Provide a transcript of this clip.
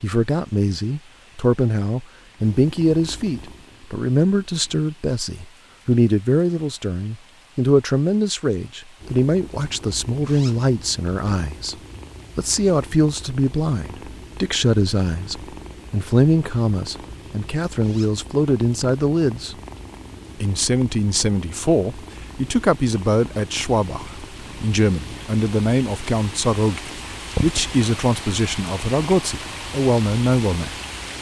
He forgot Maisie, Torpenhow, and Binkie at his feet, but remembered to stir Bessie, who needed very little stirring, into a tremendous rage that he might watch the smoldering lights in her eyes. Let's see how it feels to be blind. Dick shut his eyes, and flaming commas and Catherine wheels floated inside the lids. In 1774, he took up his abode at Schwabach in Germany under the name of Count Zarogi, which is a transposition of Ragozzi, a well-known nobleman.